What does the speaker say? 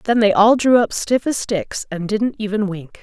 Then they all drew up stiff as sticks and didn't even wink.